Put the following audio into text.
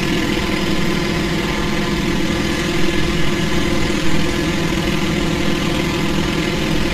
(no speech)